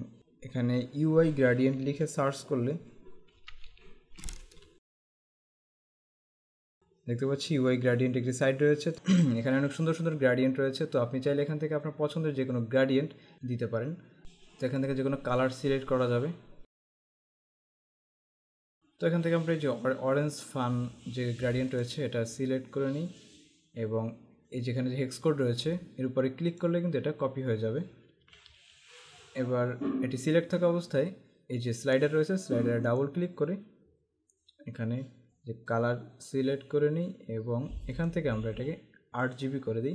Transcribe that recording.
এখানে UI gradient লিখে search করলে দেখতে পাচ্ছি ইউআই গ্রেডিয়েন্ট একটি সাইট রয়েছে। এখানে অনেক সুন্দর সুন্দর গ্রেডিয়েন্ট রয়েছে, তো আপনি চাইলে এখান থেকে আপনার পছন্দের যে কোনো গ্রেডিয়েন্ট দিতে পারেন। তো এখান থেকে যে কোনো কালার সিলেক্ট করা যাবে। তো এখান থেকে আমরা এই যে অরেঞ্জ ফান যে গ্রেডিয়েন্ট রয়েছে এটা সিলেক্ট করে নিই এবং এই যেখানে যে হেক্স কোড রয়েছে এর উপরে ক্লিক করলে কিন্তু এটা কপি হয়ে যাবে। এবার এটি সিলেক্ট থাকা অবস্থায় এই যে স্লাইডার রয়েছে স্লাইডারে ডাবল ক্লিক করে এখানে যে কালার সিলেক্ট করে নিই এবং এখান থেকে আমরা এটাকে 8GB করে দিই।